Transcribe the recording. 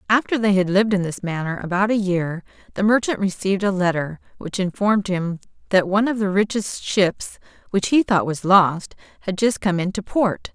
After they had lived in this manner about a year, the merchant received a letter which informed him that one of the richest ships, which he thought was lost, had just come into port.